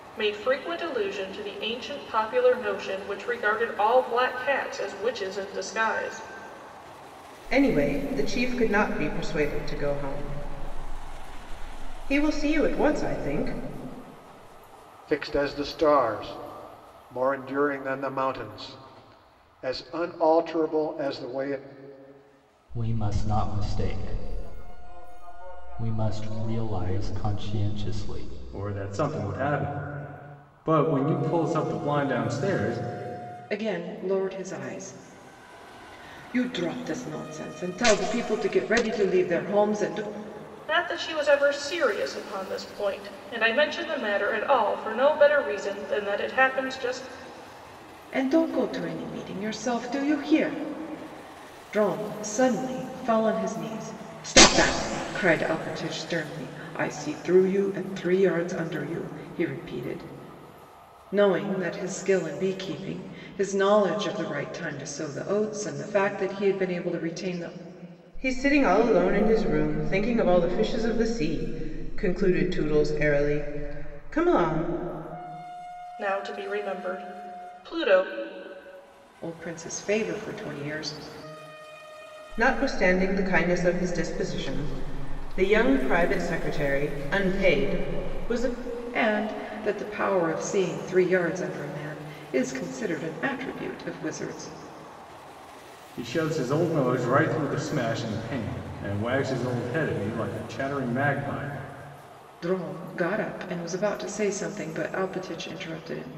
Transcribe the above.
made frequent allusion to the ancient popular notion which regarded all black cats as witches in disguise. Anyway, the chief could not be persuaded to go home. "He will see you at once, I think." "Fixed as the stars, more enduring than the mountains, as unalterable as the way it—" We must not mistake. We must realize conscientiously, or that something would happen. But when you pull us up the blind downstairs—" Again lowered his eyes. "You drop this nonsense and tell the people to get ready to leave their homes and..." Not that she was ever serious upon this point, and I mention the matter at all for no better reason than that it happens just... "And don't go to any meeting yourself, do you hear?" Drone suddenly fell on his knees. "Stop that!" cried Alpatich sternly. "I see through you and 3 yards under you," he repeated. Knowing that his skill in beekeeping, his knowledge of the right time to sow the oats, and the fact that he had been able to retain the... "He's sitting all alone in his room, thinking of all the fishes of the sea," concluded Toodles airily. "Come along." Now to be remembered. Pluto. Old Prince's favor for 20 years. Notwithstanding the kindness of his disposition, the young private secretary, unpaid, was a... and that the power of seeing 3 yards under a man is considered an attribute of wizards. He shoves his old nose right through the smash in the pane, and wags his old head at me like a chattering magpie. Drone got up and was about to say something, but Alpatich interrupted him.